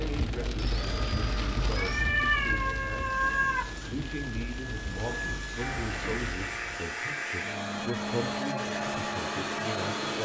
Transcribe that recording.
Reaching leaders marked with symbol soldiers protection, this country anticipated enough